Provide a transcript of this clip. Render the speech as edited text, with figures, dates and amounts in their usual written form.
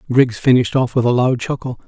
Griggs finished off with a loud chuckle.